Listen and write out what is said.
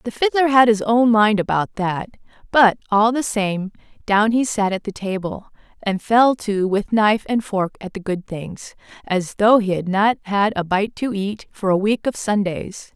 The fiddler had his own mind about that, but all the same, down he sat at the table, and fell to with knife and fork at the good things, as though he had not had a bite to eat for a week of Sundays.